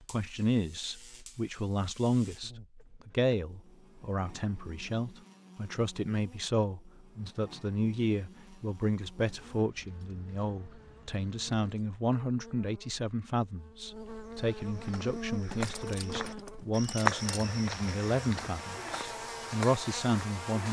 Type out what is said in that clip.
Question is, which will last longest, the gale or our temporary shelter? I trust it may be so, and that the new year will bring us better fortune than the old. Attained a sounding of 187 fathoms, taken in conjunction with yesterday's 1,111 fathoms, and Ross's sounding of